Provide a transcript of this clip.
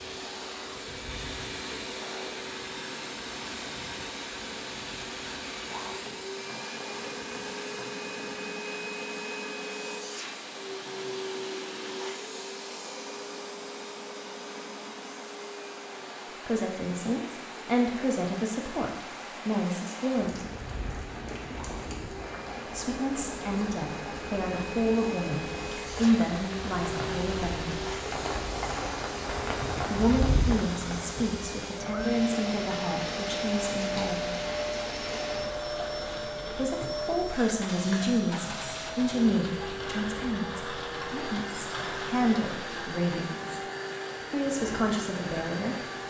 Cosette listens, and Cosette offers support. Marius is fluent. Sweetness and death, they are the whole of woman. In them lies the whole of heaven. The woman heeds and speaks with the tender instinct of the heart which heeds the intelligence. Cosette's whole person was ingenuousness, ingenuity, transparency, lightness, candor, radiance. Marius was conscious of the barrier,